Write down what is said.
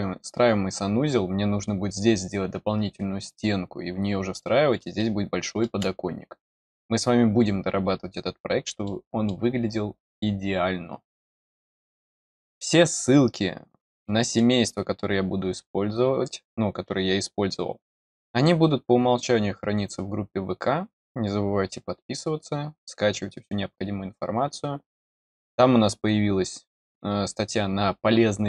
встраиваемый санузел, мне нужно будет здесь сделать дополнительную стенку и в нее уже встраивать, и здесь будет большой подоконник. Мы с вами будем дорабатывать этот проект, чтобы он выглядел идеально. Все ссылки на семейство, которые я буду использовать, которые я использовал, они будут по умолчанию храниться в группе ВК. Не забывайте подписываться, скачивайте всю необходимую информацию. Там у нас появилась статья на полезные